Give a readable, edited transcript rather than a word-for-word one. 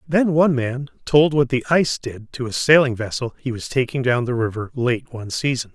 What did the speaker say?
Then one man told what the ice did to a sailing vessel he was taking down the river late one season.